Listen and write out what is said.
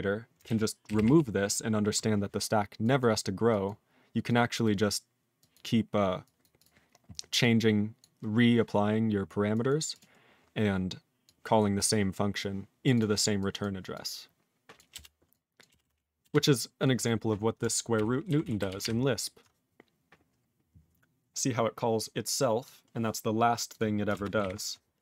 can just remove this and understand that the stack never has to grow. You can actually just keep reapplying your parameters and calling the same function into the same return address, which is an example of what this square root Newton does in Lisp. See how it calls itself, and that's the last thing it ever does.